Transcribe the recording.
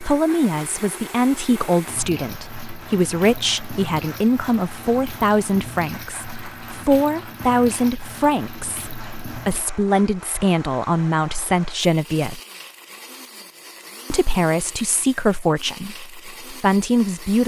Tholomyès was the antique old student. He was rich, he had an income of 4,000 francs. 4,000 francs! A splendid scandal on Mount Sainte-Geneviève. To Paris to seek her fortune. Fantine was beautiful.